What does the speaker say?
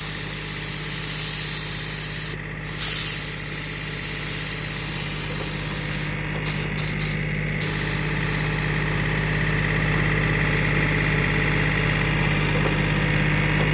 (no speech)